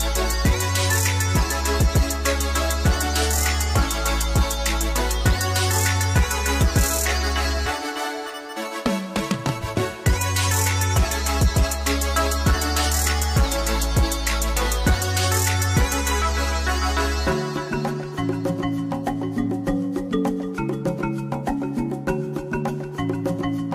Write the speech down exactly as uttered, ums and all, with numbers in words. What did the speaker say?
(no speech)